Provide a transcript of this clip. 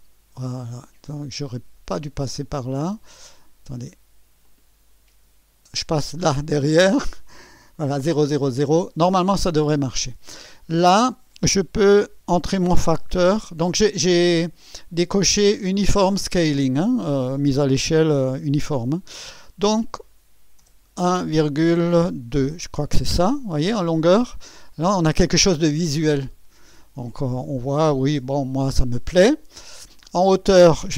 Voilà, donc j'aurais pas dû passer par là. Attendez. Je passe là derrière. Voilà, 0, 0, 0. Normalement, ça devrait marcher. Là, je peux entrer mon facteur. Donc, j'ai décoché uniform scaling, hein, mise à l'échelle uniforme. Donc, 1,2, je crois que c'est ça, vous voyez, en longueur. Là, on a quelque chose de visuel. Donc, on voit, oui, bon, moi, ça me plaît. En hauteur,